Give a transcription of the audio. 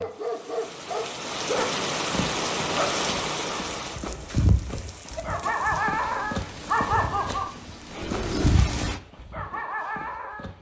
(no speech)